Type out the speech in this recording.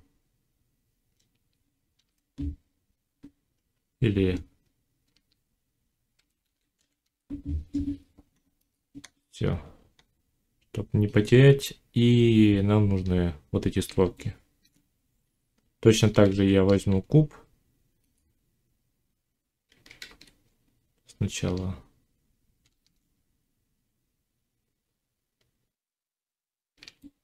Или все, чтобы не потерять. И нам нужны вот эти створки. Точно так же я возьму куб. Сначала